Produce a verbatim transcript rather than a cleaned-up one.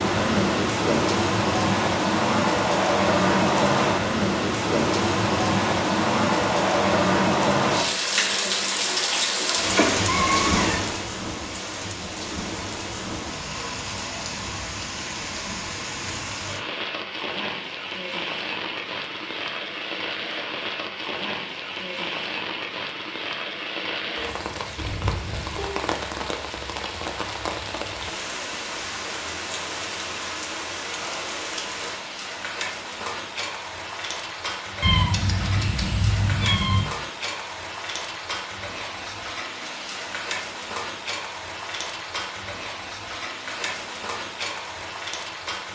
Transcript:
(no speech)